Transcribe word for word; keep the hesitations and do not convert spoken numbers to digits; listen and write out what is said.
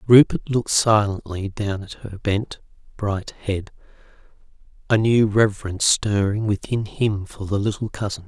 Rupert looked silently down at her bent, bright head, a new reverence stirring within him for the little cousin.